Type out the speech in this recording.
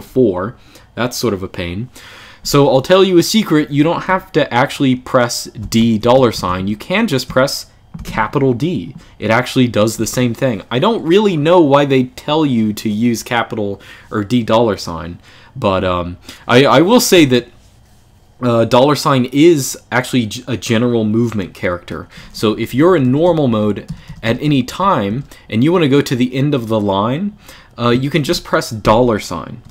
4. That's sort of a pain. So I'll tell you a secret, you don't have to actually press D $. You can just press capital D. It actually does the same thing. I don't really know why they tell you to use capital or D $, but I will say that $ is actually a general movement character. So if you're in normal mode at any time and you want to go to the end of the line, you can just press $.